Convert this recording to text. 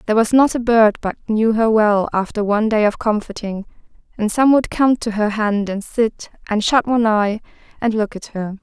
There was not a bird but knew her well after one day of comforting, and some would come to her hand and sit and shut one eye and look at her.